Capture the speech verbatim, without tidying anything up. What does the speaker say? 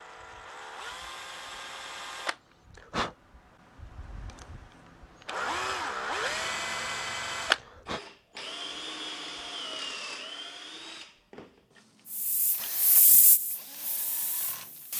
(no speech)